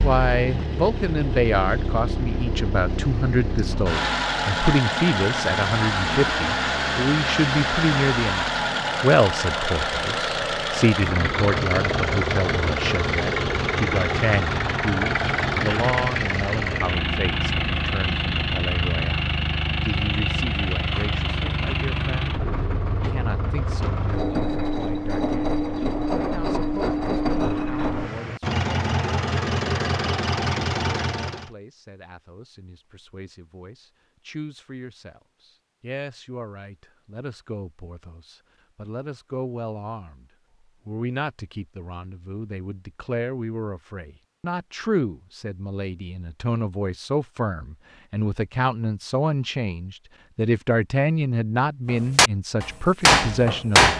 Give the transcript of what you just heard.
Why, Vulcan and Bayard cost me each about 200 pistoles, and putting Phoebus at 150, we should be pretty near the end. Well, said Porthos, seated in the courtyard of the Hotel de la Chevrette, to D'Artagnan, who, with a long and melancholy face, had returned from the Palais Royal. Did he receive you ungraciously, my dear friend? I cannot think so, replied D'Artagnan. Now suppose this place, said Athos in his persuasive voice. Choose for yourselves. Yes, you are right. Let us go, Porthos, but let us go well armed. Were we not to keep the rendezvous, they would declare we were afraid. Not true, said Milady in a tone of voice so firm, and with a countenance so unchanged, that if D'Artagnan had not been in such perfect possession of the